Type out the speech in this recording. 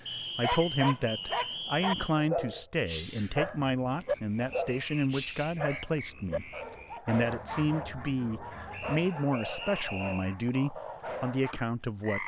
I told him that I inclined to stay and take my lot in that station in which God had placed me, and that it seemed to be made more especial in my duty on the account of what